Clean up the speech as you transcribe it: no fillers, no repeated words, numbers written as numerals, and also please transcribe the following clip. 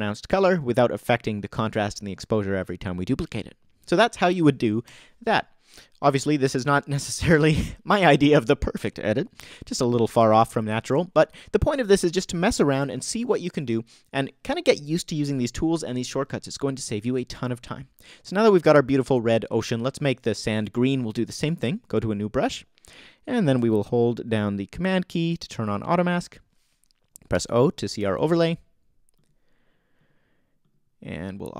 pronounced color without affecting the contrast and the exposure every time we duplicate it. So that's how you would do that. Obviously, this is not necessarily my idea of the perfect edit, just a little far off from natural, but the point of this is just to mess around and see what you can do and kind of get used to using these tools and these shortcuts. It's going to save you a ton of time. So now that we've got our beautiful red ocean, let's make the sand green. We'll do the same thing. Go to a new brush, and then we will hold down the Command key to turn on Auto Mask. Press O to see our overlay. And we'll